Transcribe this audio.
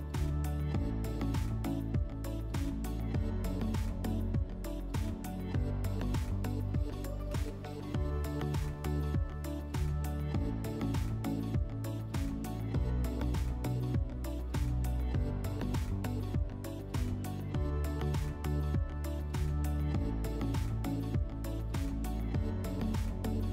(no speech)